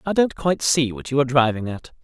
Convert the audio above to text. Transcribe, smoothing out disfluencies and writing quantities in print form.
I don't quite see what you are driving at.